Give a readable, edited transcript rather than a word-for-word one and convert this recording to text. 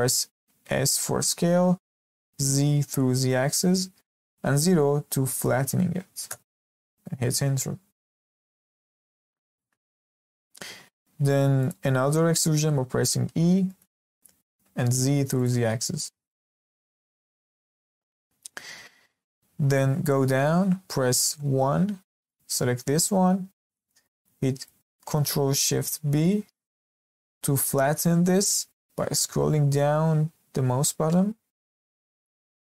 S for scale, Z through Z-axis, and 0 to flattening it. And hit enter. Then another extrusion by pressing E and Z through Z-axis. Then go down, press 1, select this one, hit Ctrl-Shift-B to flatten this by scrolling down the mouse button.